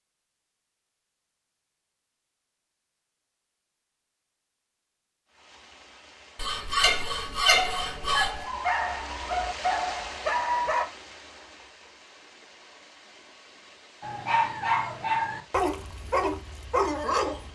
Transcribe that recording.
(no speech)